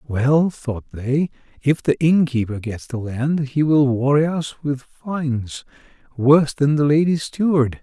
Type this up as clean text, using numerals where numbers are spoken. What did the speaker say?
"Well," thought they, "if the innkeeper gets the land, he will worry us with fines, worse than the lady steward."